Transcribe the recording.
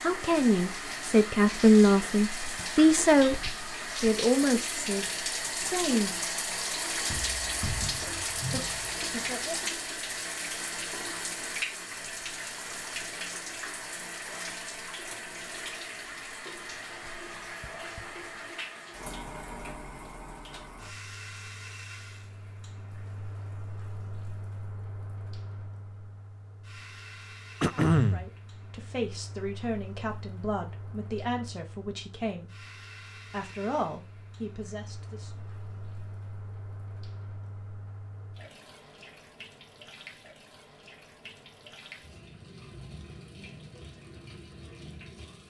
"How can you," said Catherine, laughing, "be so—" she had almost said "sane." To face the returning Captain Blood with the answer for which he came. After all, he possessed this.